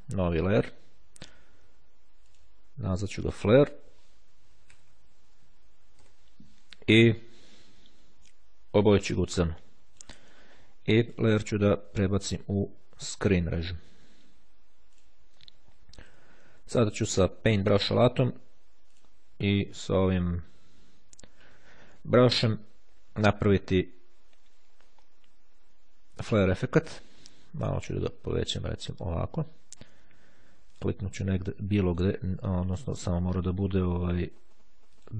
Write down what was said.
novi layer, nazvat ću ga flare i obojit ću ga u crno. I layer ću da prebacim u screen režim. Sada ću sa paintbrush alatom i sa ovim brushem napraviti flare efekat. Malo ću da ga povećam, recimo ovako. Kliknut ću negdje bilo gdje, odnosno samo mora da bude